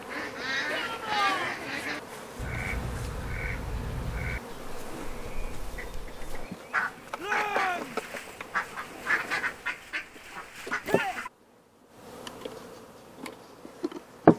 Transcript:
(no speech)